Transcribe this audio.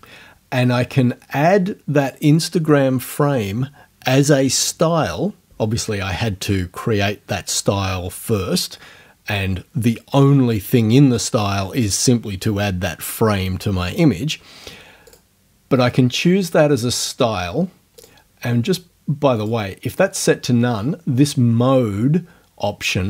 and I can add that Instagram frame as a style. Obviously, I had to create that style first, and the only thing in the style is simply to add that frame to my image. But I can choose that as a style, and just by the way, if that's set to none, this mode option